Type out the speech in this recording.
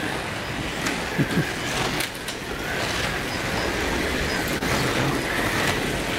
(no speech)